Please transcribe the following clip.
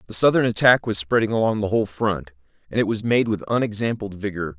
The Southern attack was spreading along the whole front, and it was made with unexampled vigor,